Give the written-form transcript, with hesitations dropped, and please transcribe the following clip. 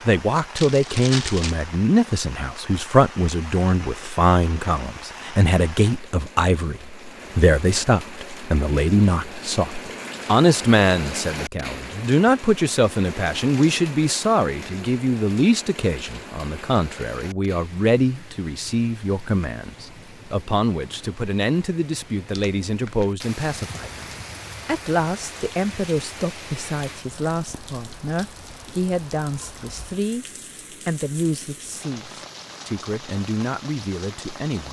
They walked till they came to a magnificent house whose front was adorned with fine columns and had a gate of ivory. There they stopped, and the lady knocked softly. "Honest man," said the coward, "do not put yourself in a passion. We should be sorry to give you the least occasion. On the contrary, we are ready to receive your commands." Upon which, to put an end to the dispute, the ladies interposed and pacified her. At last the emperor stopped beside his last partner. He had danced with 3, and the music ceased. Secret, and do not reveal it to anyone.